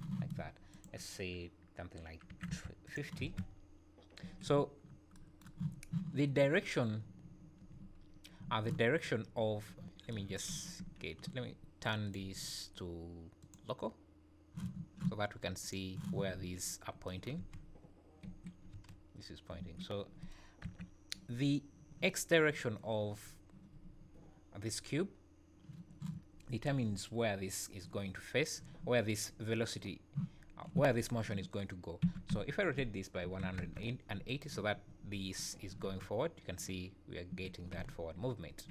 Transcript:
like that. Let's say something like 50. So the direction of, let me turn this to local so that we can see where these are pointing. This is pointing. So the x direction of this cube determines where this is going to face, where this velocity, where this motion is going to go. So if I rotate this by 180 so that this is going forward, you can see we are getting that forward movement.